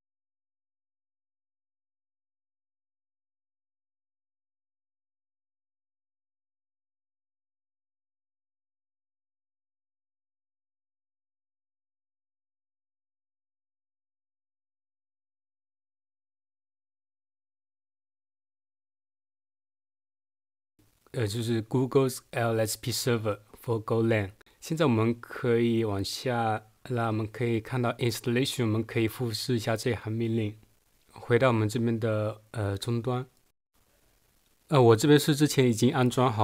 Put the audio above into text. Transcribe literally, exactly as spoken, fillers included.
呃，就是 Google's L S P Server for Golang。现在我们可以往下拉，我们可以看到 installation， 我们可以复制一下这一行命令，回到我们这边的呃终端。呃，我这边是之前已经安装好